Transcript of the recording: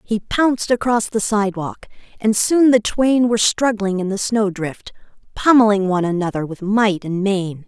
He pounced across the sidewalk, and soon the twain were struggling in the snowdrift, pummeling one another with might and main.